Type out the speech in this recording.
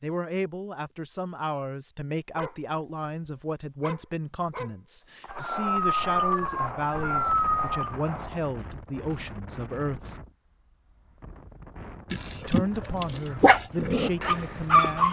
They were able, after some hours, to make out the outlines of what had once been continents, to see the shadows and valleys which had once held the oceans of Earth. Turned upon her, lips shaping a command